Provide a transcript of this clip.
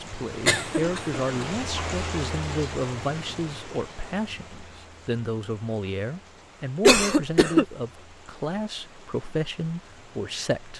characters are less representative of vices or passions than those of Molière, and more representative of class, profession, or sect.